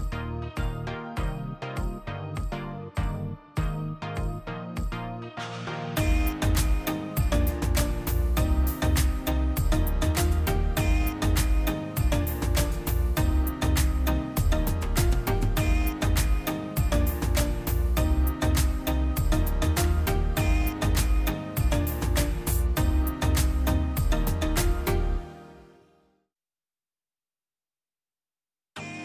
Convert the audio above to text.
(no speech)